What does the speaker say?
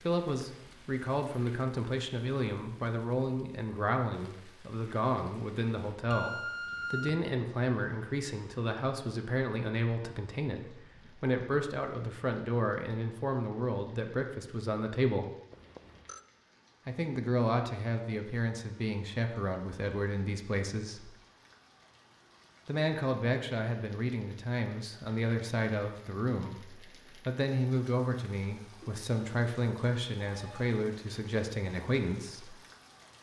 Philip was recalled from the contemplation of Ilium by the rolling and growling of the gong within the hotel, the din and clamor increasing till the house was apparently unable to contain it, when it burst out of the front door and informed the world that breakfast was on the table. I think the girl ought to have the appearance of being chaperoned with Edward in these places. The man called Bagshaw had been reading the Times on the other side of the room, but then he moved over to me with some trifling question as a prelude to suggesting an acquaintance.